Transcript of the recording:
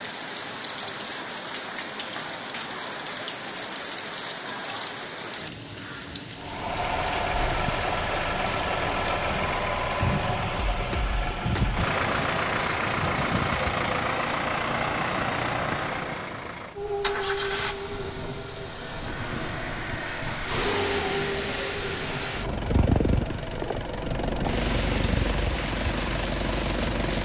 (no speech)